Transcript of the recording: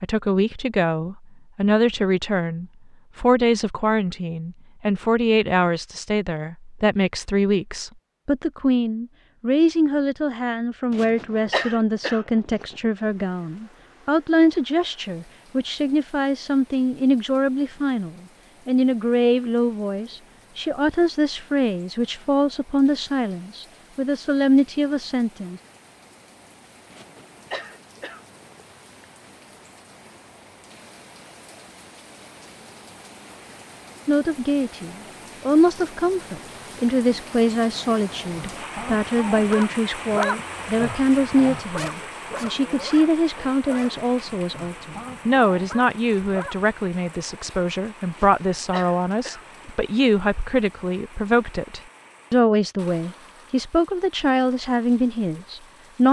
I took a week to go, another to return, 4 days of quarantine, and 48 hours to stay there. That makes 3 weeks. But the Queen, raising her little hand from where it rested on the silken texture of her gown, outlines a gesture which signifies something inexorably final, and in a grave, low voice she utters this phrase which falls upon the silence with the solemnity of a sentence. Note of gaiety, almost of comfort, into this quasi-solitude, battered by wintry squall. There were candles near to him, and she could see that his countenance also was altered. No, it is not you who have directly made this exposure and brought this sorrow on us, but you, hypocritically, provoked it. It was always the way. He spoke of the child as having been his,